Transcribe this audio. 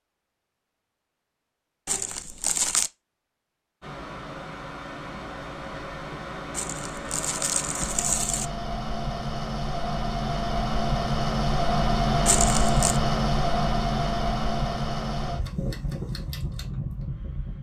(no speech)